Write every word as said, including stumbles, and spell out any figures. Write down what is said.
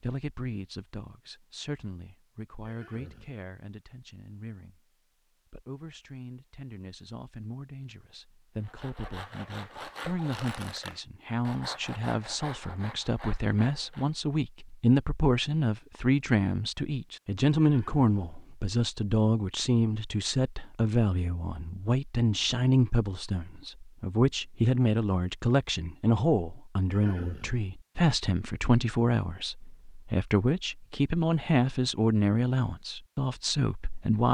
Delicate breeds of dogs certainly require great care and attention in rearing, but overstrained tenderness is often more dangerous than culpable neglect. During the hunting season, hounds should have sulfur mixed up with their mess once a week, in the proportion of three drams to each. A gentleman in Cornwall possessed a dog which seemed to set a value on white and shining pebble stones, of which he had made a large collection in a hole under an old tree. Fast him for twenty-four hours, after which keep him on half his ordinary allowance, soft soap, and wash